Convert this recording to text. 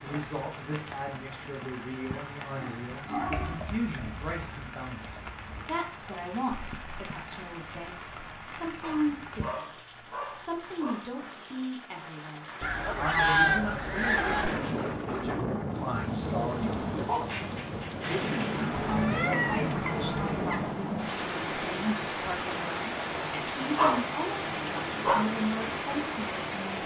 The result of this admixture of the real and the unreal is confusion thrice confounded. That's what I want, the customer would say. Something different. Something you don't see everywhere. I do not stand for the general fine scholarly. This is high professional boxes, paintings or sparkling lights. These are all something more expensive.